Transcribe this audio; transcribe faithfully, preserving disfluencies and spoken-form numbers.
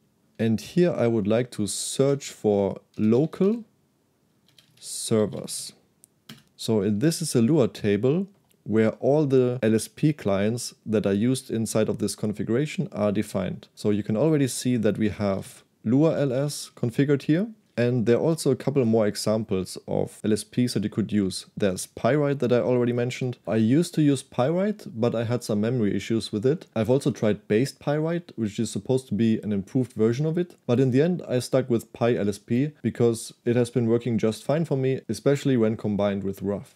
And here I would like to search for local servers. So this is a Lua table where all the L S P clients that are used inside of this configuration are defined. So you can already see that we have Lua L S configured here. And there are also a couple more examples of L S Ps that you could use. There's Pyrite that I already mentioned. I used to use Pyrite, but I had some memory issues with it. I've also tried Based Pyrite, which is supposed to be an improved version of it. But in the end, I stuck with PyLSP because it has been working just fine for me, especially when combined with Rough.